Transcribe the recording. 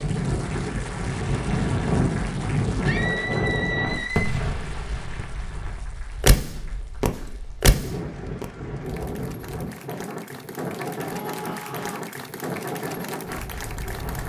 (no speech)